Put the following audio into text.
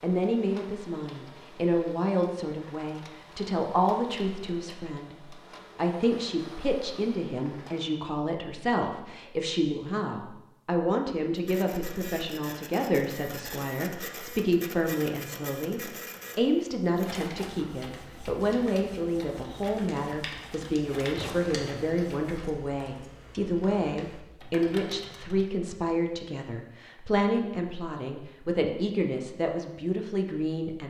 And then he made up his mind, in a wild sort of way, to tell all the truth to his friend. I think she'd pitch into him, as you call it, herself, if she knew how. I want him to give up his profession altogether, said the squire, speaking firmly and slowly. Ames did not attempt to keep him, but went away feeling that the whole matter was being arranged for him in a very wonderful way. See, the way in which three conspired together, planning and plotting with an eagerness that was beautifully green and